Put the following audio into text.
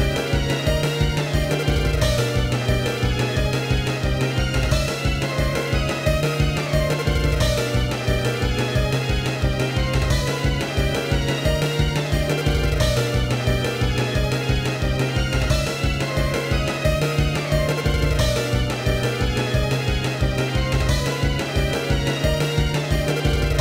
(no speech)